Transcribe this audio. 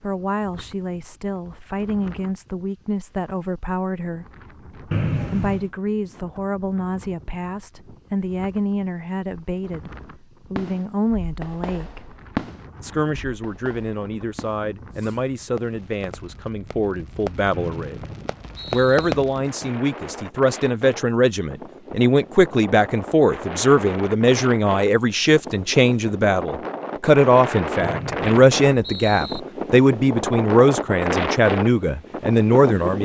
For a while she lay still, fighting against the weakness that overpowered her, and by degrees the horrible nausea passed and the agony in her head abated, leaving only a dull ache. Skirmishers were driven in on either side, and the mighty Southern advance was coming forward in full battle array. Wherever the line seemed weakest, he thrust in a veteran regiment, and he went quickly back and forth, observing with a measuring eye every shift and change of the battle. Cut it off, in fact, and rush in at the gap. They would be between Rosecrans and Chattanooga, and the Northern Army